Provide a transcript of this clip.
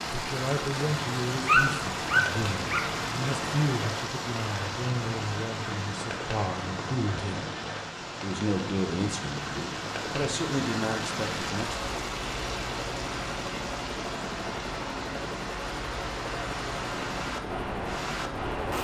Porque lá eu peguei It was no good instrument, but I certainly did not expect as much.